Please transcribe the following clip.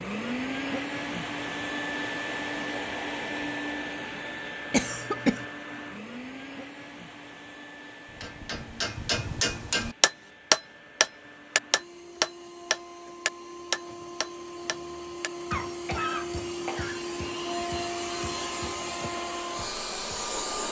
(no speech)